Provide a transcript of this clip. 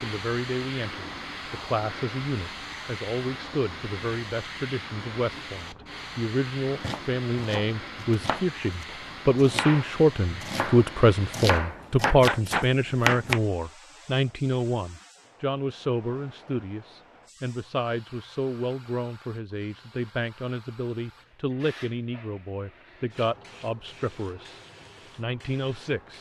From the very day we entered, the class as a unit has always stood for the very best traditions of West Point. The original family name was Kirching, but was soon shortened to its present form. Took part in Spanish-American War, 1901. John was sober and studious, and besides was so well grown for his age that they banked on his ability to lick any Negro boy that got obstreperous. 1906.